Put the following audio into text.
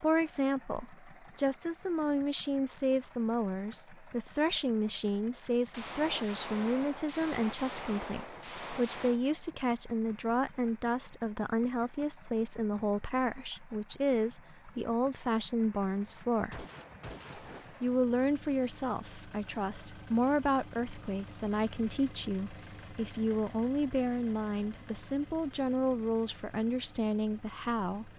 For example, just as the mowing machine saves the mowers, the threshing machine saves the threshers from rheumatism and chest complaints, which they used to catch in the draught and dust of the unhealthiest place in the whole parish, which is the old-fashioned barn's floor. You will learn for yourself, I trust, more about earthquakes than I can teach you, if you will only bear in mind the simple general rules for understanding the how